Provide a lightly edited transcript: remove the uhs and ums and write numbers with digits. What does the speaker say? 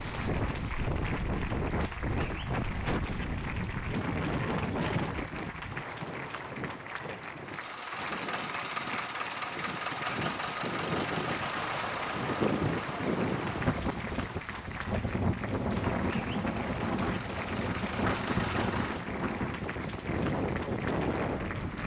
(no speech)